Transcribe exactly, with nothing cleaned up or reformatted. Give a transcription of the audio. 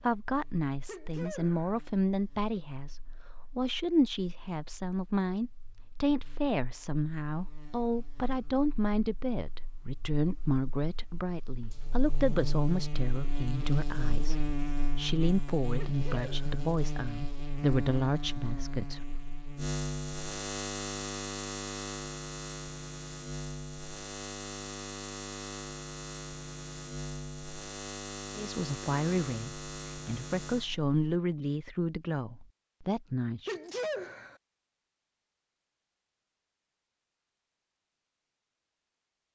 I've got nice things, and more of 'em than Patty has. Why shouldn't she have some of mine? 'Tain't fair, somehow." "Oh, but I don't mind a bit," returned Margaret brightly. A look that was almost terror came into her eyes. She leaned forward and brushed the boy's arm. There were the large baskets. Her face was a fiery red, and the freckles shone luridly through the glow. That night